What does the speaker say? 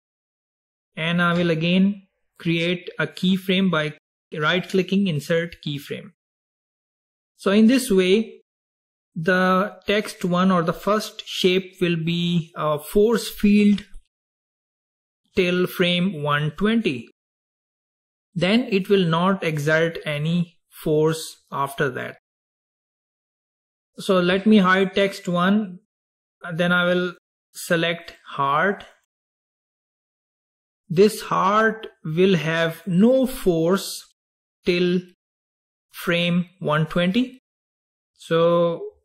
And I will again create a keyframe by right-clicking Insert Keyframe. So in this way, the text one or the first shape will be a force field till frame 120. Then it will not exert any force after that. So let me hide text 1. Then I will select heart. This heart will have no force till frame 120. So